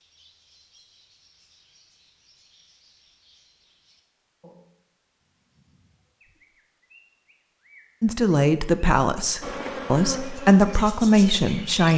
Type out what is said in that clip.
Delight the palace, and the proclamation shined